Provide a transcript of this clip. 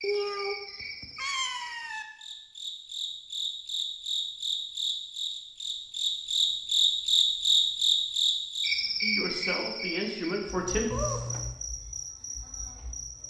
Yourself the instrument for Tim.